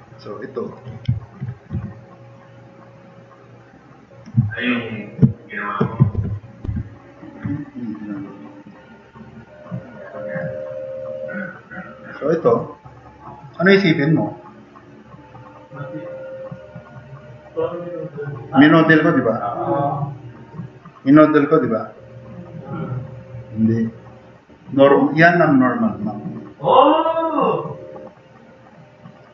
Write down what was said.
So ito ay yung ginawa ko. So ito, ano isipin mo? Minodel ko, di ba? Minodel ko, di ba? Hindi. Yan ang normal. Oh!